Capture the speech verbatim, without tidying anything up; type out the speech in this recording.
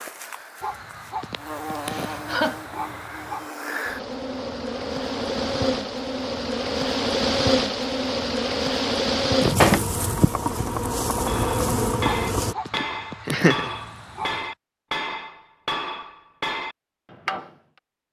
(no speech)